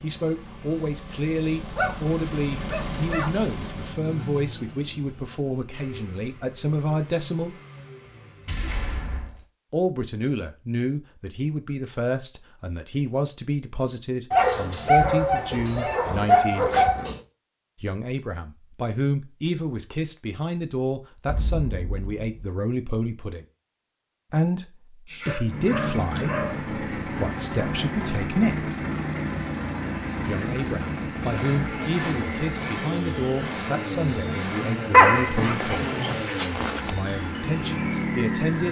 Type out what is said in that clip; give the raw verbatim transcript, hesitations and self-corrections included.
He spoke always clearly, audibly. He was known for the firm voice with which he would perform occasionally at some of our decimal. All Britannula knew that he would be the first, and that he was to be deposited on the thirteenth of June, nineteen Young Abraham, by whom Eva was kissed behind the door that Sunday when we ate the roly-poly pudding. And if he did fly, what step should we take next? Young Abraham, by whom Eva was kissed behind the door that Sunday when we ate the roly-poly pudding. My own intentions be attended